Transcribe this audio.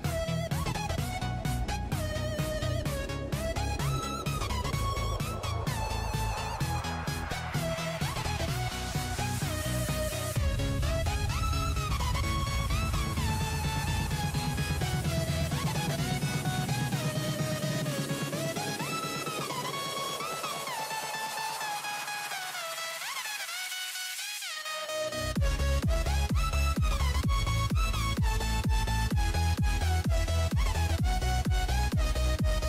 (no speech)